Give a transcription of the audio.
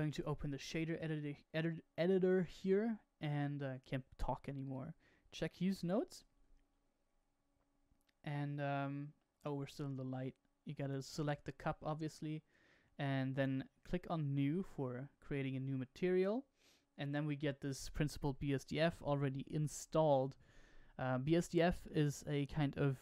I'm going to open the shader editor here, and can't talk anymore. Check use nodes. And oh, we're still in the light. You gotta select the cup, obviously, and then click on new for creating a new material. And then we get this Principled BSDF already installed. BSDF is a kind of